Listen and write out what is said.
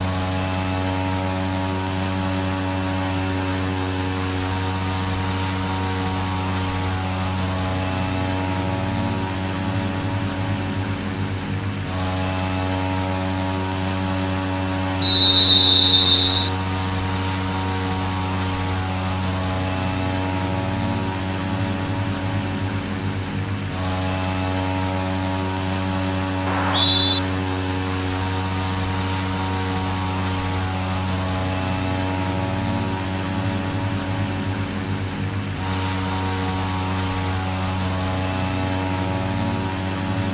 (no speech)